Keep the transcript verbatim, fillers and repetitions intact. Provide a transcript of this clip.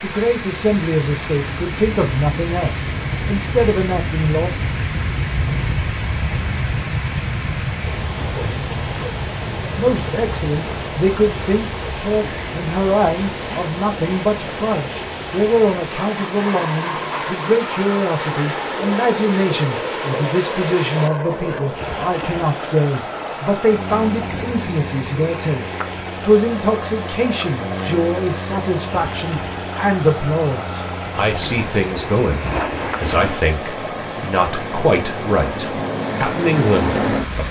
The Great Assembly of the state could think of nothing else, instead of enacting law. Most excellent, they could think, talk, and harangue of nothing but fudge, whether on account of the longing, the great curiosity, imagination, or the disposition of the people, I cannot say, but they found it infinitely to their taste. 'Twas intoxication, joy, satisfaction, and applause. I see things going, as I think, not quite right. Out in England, a